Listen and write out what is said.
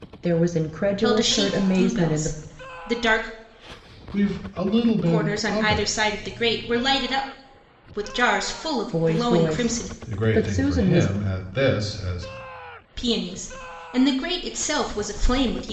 There was incredulous amazement in the dark corners on either side of the grate were lighted up with jars full of glowing crimson. The great thing Susan for him at this as peonies, and the grate itself was aflame with